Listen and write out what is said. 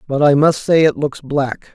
but I must say it looks black.